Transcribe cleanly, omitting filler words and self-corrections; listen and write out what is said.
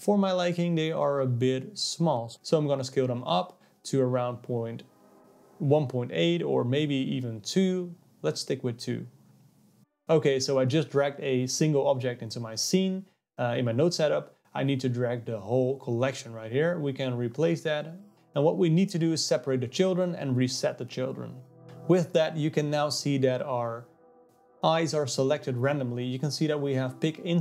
For my liking, they are a bit small. So I'm gonna scale them up to around 1.8 or maybe even 2. Let's stick with 2. Okay, so I just dragged a single object into my scene. In my node setup, I need to drag the whole collection right here. We can replace that. And what we need to do is separate the children and reset the children. With that, you can now see that our eyes are selected randomly. You can see that we have pick in